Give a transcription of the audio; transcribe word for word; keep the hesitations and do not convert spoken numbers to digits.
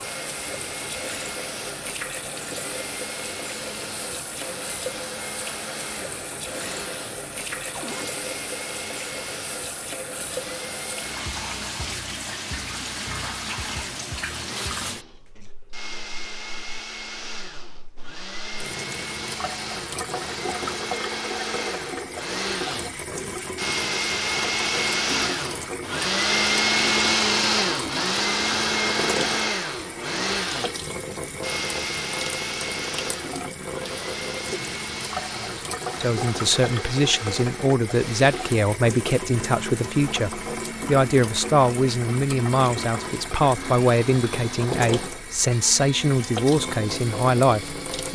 Goes into certain positions in order that Zadkiel may be kept in touch with the future. The idea of a star whizzing a million miles out of its path by way of indicating a sensational divorce case in high life